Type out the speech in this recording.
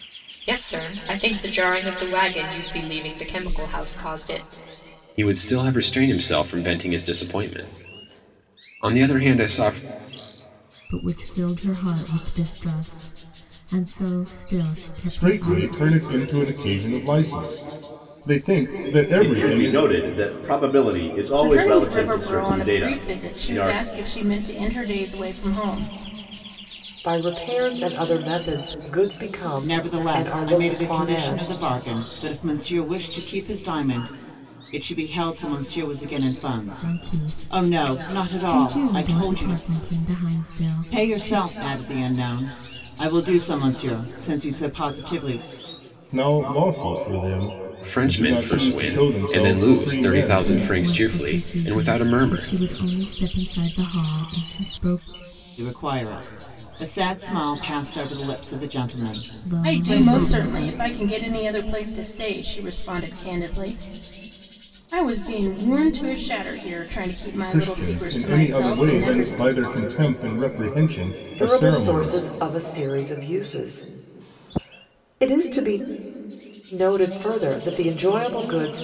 Yes, sir. I think the jarring of the wagon you see leaving the chemical house caused it. He would still have restrained himself from venting his disappointment. On the other hand, I saw... But which filled her heart with distrust, and so still she kept... Straightway turn it into an occasion of license. They think that everything... It should be noted that probability is always relative to certain data. On a brief visit, she was asked if she meant to end her days away from home. By repairs and other methods, goods become... Nevertheless, I made it a condition of the bargain that if Monsieur wished to keep his diamond, it should be held till Monsieur was again in funds. Oh no, not at all. I told you. Pay yourself, added the unknown. I will do so, Monsieur, since you so positively... Now, lawful for them. Frenchmen first win, and then lose 30,000 francs cheerfully, and without a murmur. She would only step inside the hall, and she spoke... You require it. A sad smile passed over the lips of the gentleman. I do, most certainly. If I can get any other place to stay, she responded candidly. I was being worn to a shatter here, trying to keep my little secrets to myself. In any other way than by their contempt and reprehension of ceremony. Sources of a series of uses. It is to be noted further that the enjoyable goods